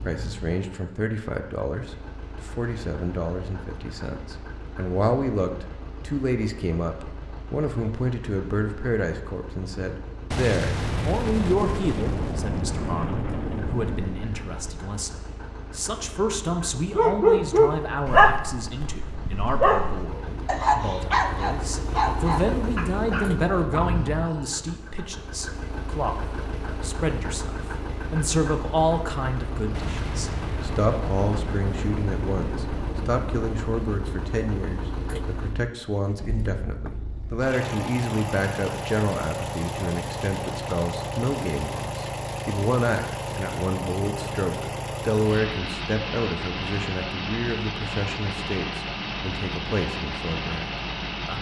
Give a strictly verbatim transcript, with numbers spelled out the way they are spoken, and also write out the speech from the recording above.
Prices ranged from thirty-five dollars to forty-seven dollars and fifty cents. And while we looked, two ladies came up, one of whom pointed to a Bird of Paradise corpse and said, "There." "Only your people," said Mister Barnum, who had been an interested listener. "Such fir stumps we always drive our axes into, in our part of the world," bawled out the voice, "for then we guide them better going down the steep pitches. Clock, spread yourself, and serve up all kind of good dishes. Stop all spring shooting at once. Stop killing shorebirds for ten years, and protect swans indefinitely." The latter can easily back up general apathy to an extent that spells no game loss. In one act, and at one bold stroke, Delaware can step out of her position at the rear of the procession of states and take a place in the front rank.